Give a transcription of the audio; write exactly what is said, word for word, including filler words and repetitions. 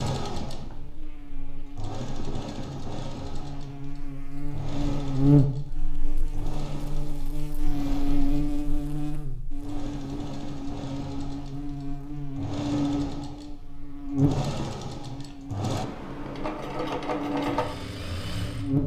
(no speech)